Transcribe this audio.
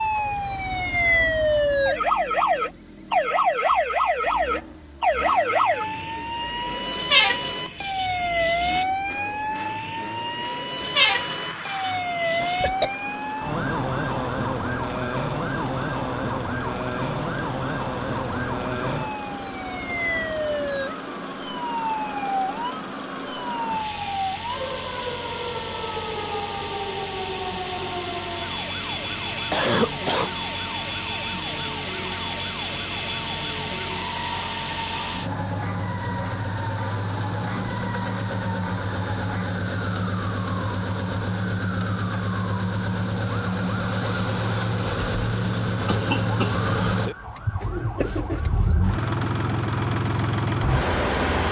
(no speech)